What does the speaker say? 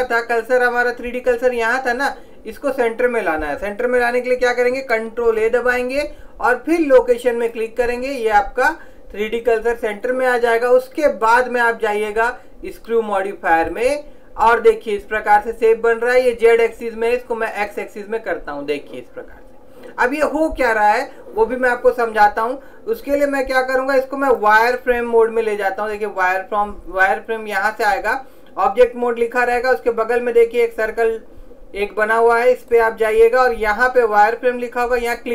था कर्सर, हमारा 3D cursor यहाँ था ना, इसको सेंटर में लाना है। सेंटर में लाने के लिए क्या करेंगे, कंट्रोल A दबाएंगे और फिर लोकेशन में क्लिक करेंगे, ये आपका 3D कर्सर सेंटर में आ जाएगा। उसके बाद में आप जाइएगा स्क्रू मॉडिफायर में और देखिए इस प्रकार से शेप बन रहा है। ये Z एक्सिस में, इसको मैं X एक्सिस में करता हूँ, देखिए इस प्रकार से। अब ये हो क्या रहा है वो भी मैं आपको समझाता हूँ। उसके लिए मैं क्या करूँगा, इसको मैं वायर फ्रेम मोड में ले जाता हूँ। देखिए वायर फ्रेम यहाँ से आएगा, ऑब्जेक्ट मोड लिखा रहेगा, उसके बगल में देखिए एक सर्कल एक बना हुआ है, इस पे आप जाइएगा और यहाँ पे वायर फ्रेम लिखा होगा, यहाँ